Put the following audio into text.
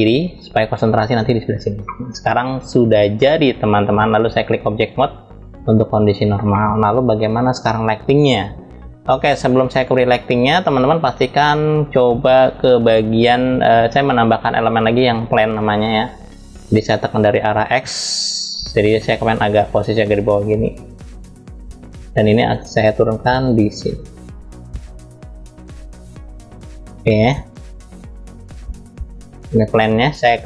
kiri supaya konsentrasi nanti di sebelah sini. Sekarang sudah jadi teman-teman, lalu saya klik object mode untuk kondisi normal. Lalu bagaimana sekarang lightingnya? Oke, sebelum saya ke lightingnya, teman-teman pastikan coba ke bagian saya menambahkan elemen lagi yang plane namanya ya. Jadi saya tekan dari arah X, jadi saya kemarin agak posisi agak di bawah gini, dan ini saya turunkan di sini. Oke, ini plane-nya saya